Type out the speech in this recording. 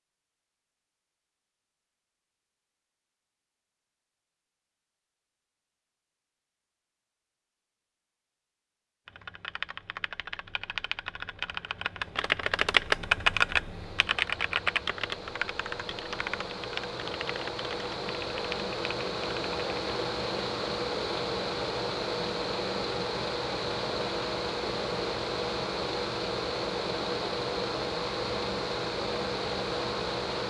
(no speech)